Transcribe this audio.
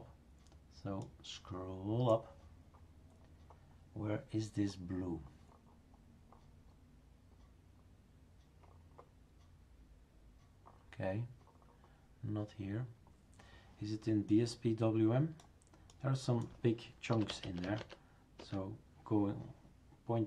So scroll up. Where is this blue? Okay, not here. Is it in BSPWM? There are some big chunks in there. So point